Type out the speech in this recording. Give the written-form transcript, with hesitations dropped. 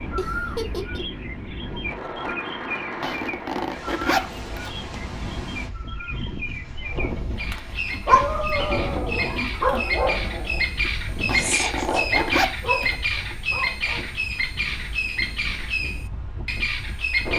(no speech)